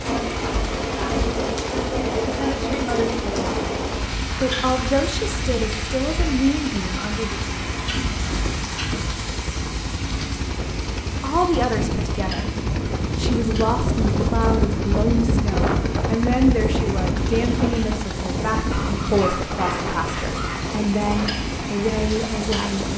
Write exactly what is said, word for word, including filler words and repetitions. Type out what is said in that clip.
But although she stood as still as a moonbeam under the all the others put together, she was lost in a cloud of glowing snow, and then there she was, dancing in the circle back and forth across the pasture, and then away, away,